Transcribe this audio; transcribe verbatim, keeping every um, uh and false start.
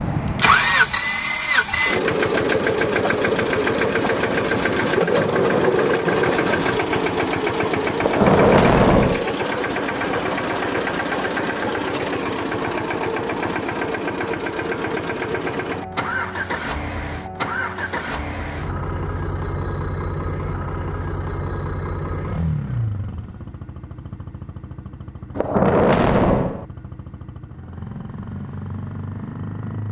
(no speech)